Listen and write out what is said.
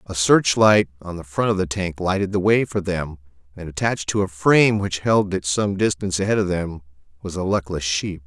A searchlight on the front of the tank lighted the way for them, and attached to a frame which held it some distance ahead of them was a luckless sheep.